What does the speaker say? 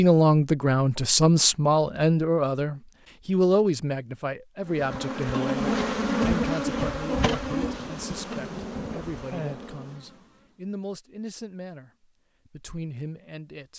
along the ground to some small end or other, he will always magnify every object in the way, and consequently will hate and suspect everybody that comes, in the most innocent manner, between him and it.